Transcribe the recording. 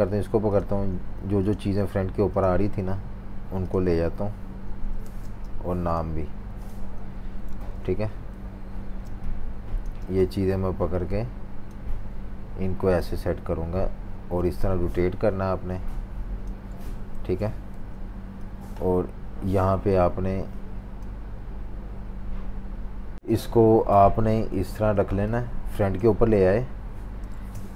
करते हैं, इसको पकड़ता हूँ, जो जो चीज़ें फ्रंट के ऊपर आ रही थी ना उनको ले जाता हूँ और नाम भी, ठीक है। ये चीज़ें मैं पकड़ के इनको ऐसे सेट करूँगा और इस तरह रोटेट करना है आपने, ठीक है। और यहाँ पे आपने इसको आपने इस तरह रख लेना है, फ्रंट के ऊपर ले आए,